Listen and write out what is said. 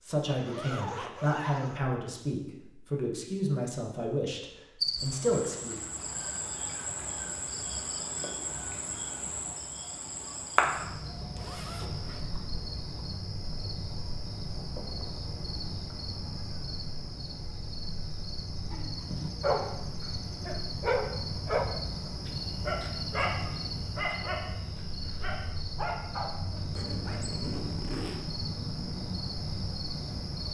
Such I became, not having power to speak, for to excuse myself I wished, and still excuse.